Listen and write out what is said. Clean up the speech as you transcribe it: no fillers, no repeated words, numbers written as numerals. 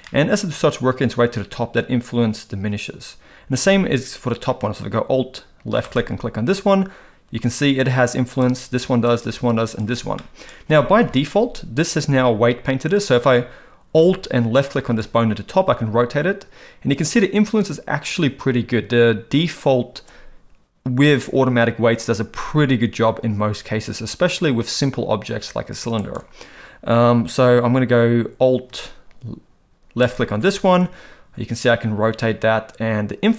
And as it starts working its way to the top, that influence diminishes. And the same is for the top one. So if I go Alt, left click and click on this one, you can see it has influence. This one does, and this one. Now by default, this is now weight painted this. So if I Alt and left click on this bone at the top, I can rotate it. And you can see the influence is actually pretty good. The default with automatic weights does a pretty good job in most cases, especially with simple objects like a cylinder. So I'm going to go Alt, left click on this one. You can see I can rotate that, and the